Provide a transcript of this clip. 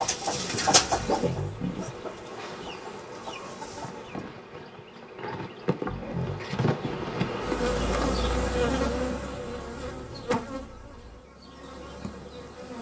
(no speech)